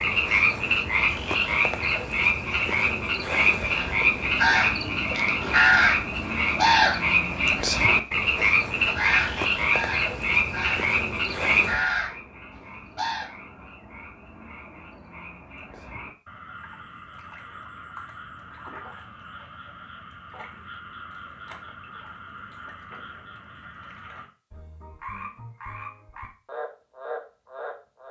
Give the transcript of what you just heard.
(no speech)